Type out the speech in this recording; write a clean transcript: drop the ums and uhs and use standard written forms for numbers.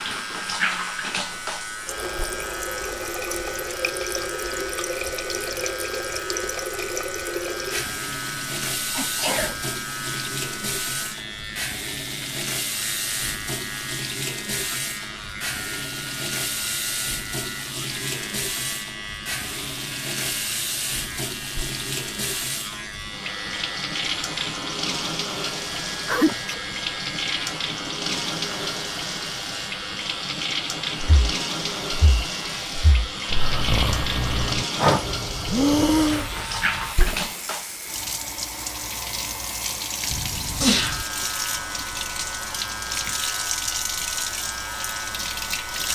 (no speech)